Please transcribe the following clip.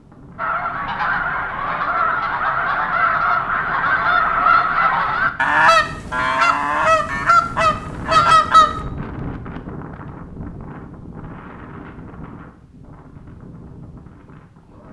(no speech)